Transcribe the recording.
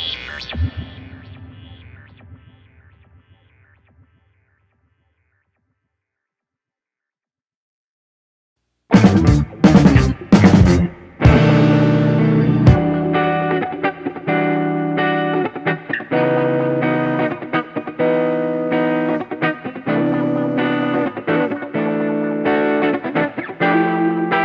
(no speech)